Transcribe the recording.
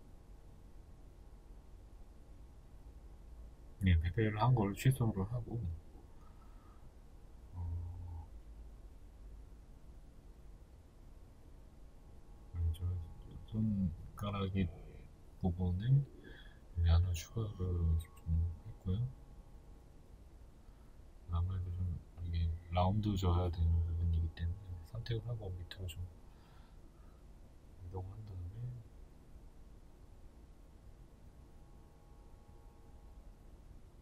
네, 배달을 한 걸 취소를 하고, 어, 저 손가락이 부분에 하나 추가를 좀 했고요. 아무래도 좀 이게 라운드 져야 되는 부분이기 때문에 선택을 하고 밑으로 좀 이동한 다음에